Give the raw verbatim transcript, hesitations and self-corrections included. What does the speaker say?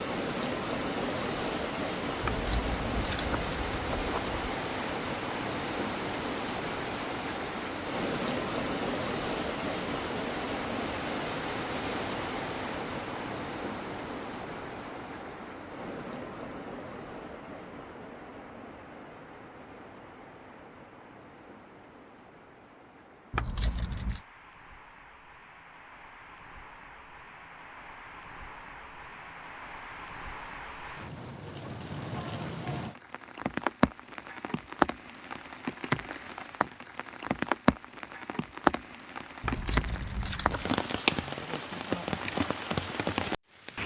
(no speech)